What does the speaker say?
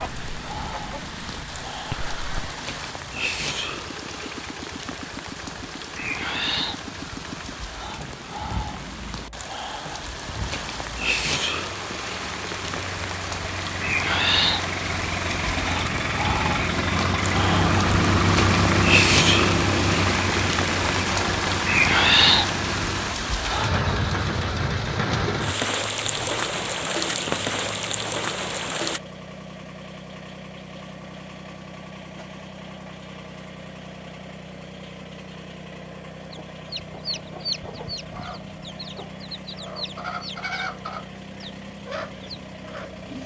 (no speech)